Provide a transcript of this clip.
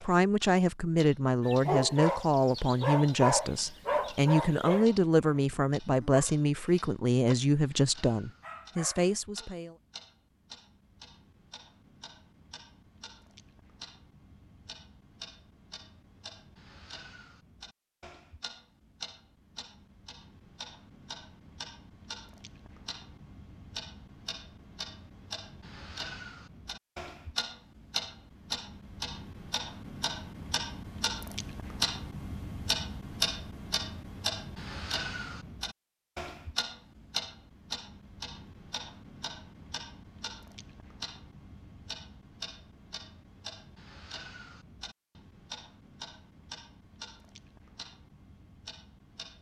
crime which I have committed, my lord, has no call upon human justice, and you can only deliver me from it by blessing me frequently, as you have just done." His face was pale.